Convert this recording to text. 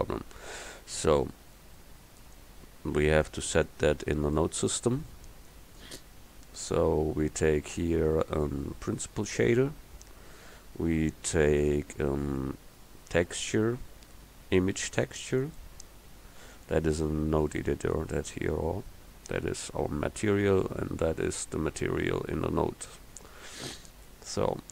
problem. So we have to set that in the node system. So we take here principal shader, we take texture, image texture, that is a node editor, that here, or that is our material, and that is the material in the node. So